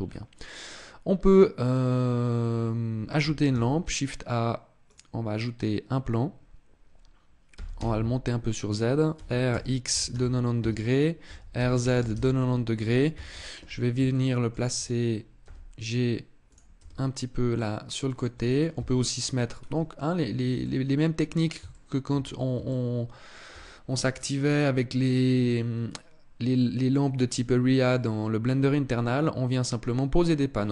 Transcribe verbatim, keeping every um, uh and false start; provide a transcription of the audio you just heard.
bien. On peut euh, ajouter une lampe, Shift A, on va ajouter un plan. On va le monter un peu sur Z, R X de quatre-vingt-dix degrés, R Z de quatre-vingt-dix degrés. Je vais venir le placer, j'ai un petit peu là sur le côté. On peut aussi se mettre, donc hein, les, les, les mêmes techniques que quand on, on, on s'activait avec les, les, les lampes de type Area dans le Blender internal. On vient simplement poser des panneaux.